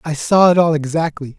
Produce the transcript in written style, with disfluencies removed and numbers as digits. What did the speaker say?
I saw it all exactly.